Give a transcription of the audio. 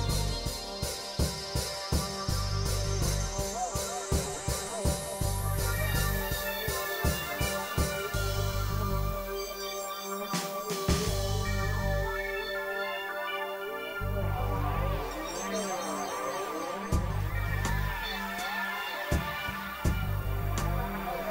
(no speech)